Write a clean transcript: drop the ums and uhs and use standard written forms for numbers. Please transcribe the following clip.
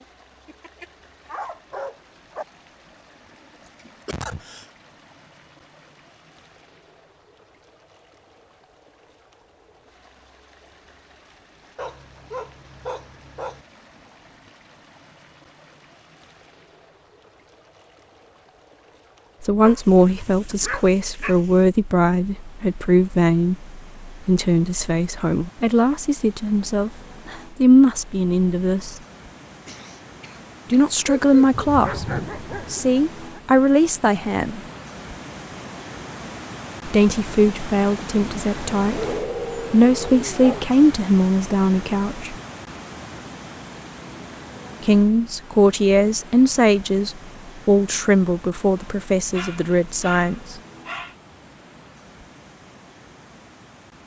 So once more he felt his quest for a worthy bride had proved vain, and turned his face home. At last he said to himself, "There must be an end of this. Do not struggle in my clasp. See, I release thy hand." Dainty food failed to tempt his appetite. No sweet sleep came to him on his downy couch. Kings, courtiers, and sages all trembled before the professors of the dread science.